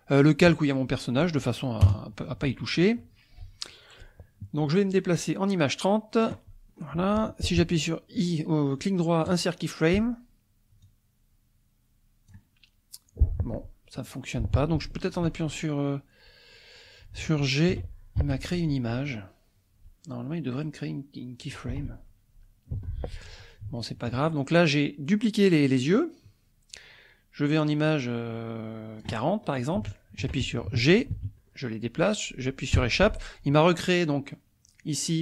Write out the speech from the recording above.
le calque où il y a mon personnage, de façon à pas y toucher. Donc je vais me déplacer en image 30. Voilà. Si j'appuie sur I, clic droit, insert keyframe. Bon, ça ne fonctionne pas. Donc peut-être en appuyant sur G, il m'a créé une image. Normalement, il devrait me créer une keyframe. Bon, c'est pas grave. Donc là, j'ai dupliqué les yeux. Je vais en image 40, par exemple. J'appuie sur G, je les déplace. J'appuie sur échappe. Il m'a recréé donc ici